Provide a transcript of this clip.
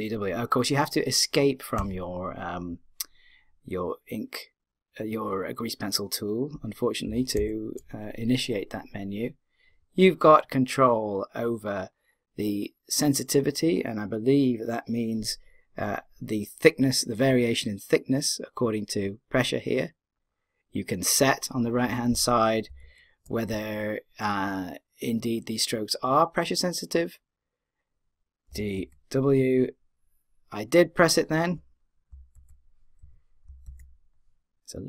Of course, you have to escape from your ink, your grease pencil tool, unfortunately, to initiate that menu. You've got control over the sensitivity, and I believe that means the thickness, the variation in thickness according to pressure here. You can set on the right hand side whether indeed these strokes are pressure sensitive. DW, I did press it then.